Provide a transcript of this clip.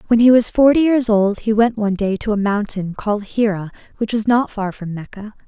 When he was 40 years old, he went one day to a mountain called Hira, which was not far from Mecca.